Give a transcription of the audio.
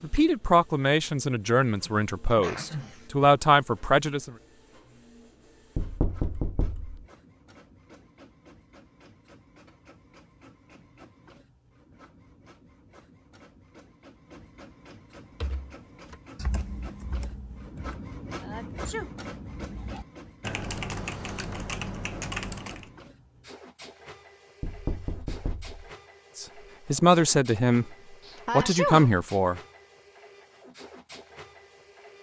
Repeated proclamations and adjournments were interposed to allow time for prejudice and His mother said to him, "What did you come here for?"